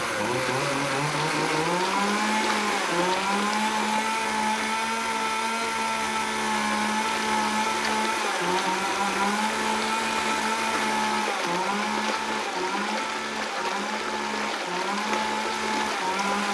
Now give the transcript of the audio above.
(no speech)